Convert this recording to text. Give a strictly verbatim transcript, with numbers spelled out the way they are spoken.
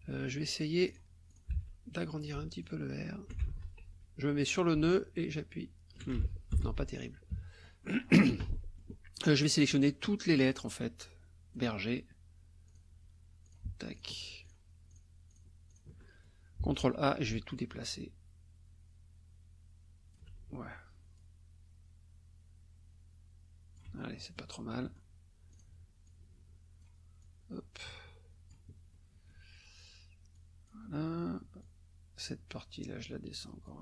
Euh, je vais essayer d'agrandir un petit peu le R. Je me mets sur le nœud et j'appuie. Hmm. Non, pas terrible. euh, je vais sélectionner toutes les lettres en fait. Berger. Tac. contrôle A et je vais tout déplacer. Ouais. Allez, c'est pas trop mal. Hop. Voilà. Cette partie-là, je la descends encore